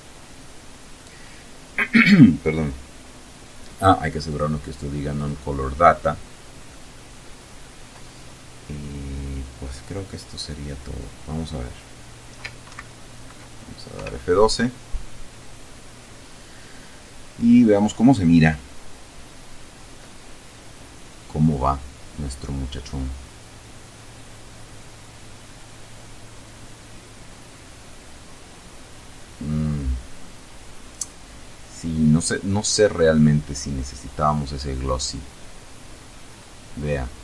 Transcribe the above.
Perdón. Hay que asegurarnos que esto diga non-color data. Y pues creo que esto sería todo. Vamos a ver. Vamos a dar F12. Y veamos cómo se mira. Cómo va nuestro muchachón. Sí, no sé realmente si necesitábamos ese glossy. Vea.